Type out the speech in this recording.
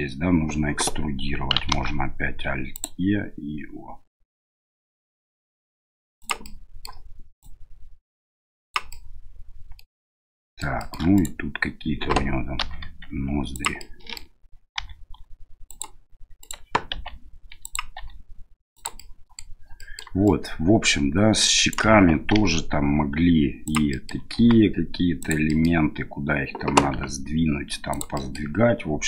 Здесь, да, нужно экструдировать. Можно опять Alt-E и O. Так, ну и тут какие-то у него там ноздри. Вот, в общем, да, с щеками тоже там могли и такие какие-то элементы, куда их там надо сдвинуть, там поздвигать. В общем,